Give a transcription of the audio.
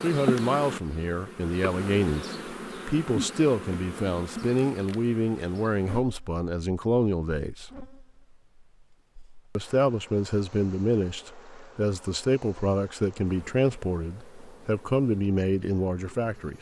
300 miles from here in the Alleghenies, people still can be found spinning and weaving and wearing homespun as in colonial days. Establishments has been diminished as the staple products that can be transported have come to be made in larger factories.